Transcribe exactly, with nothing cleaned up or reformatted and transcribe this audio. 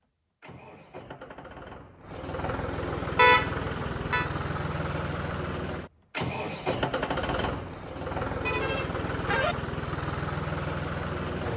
(no speech)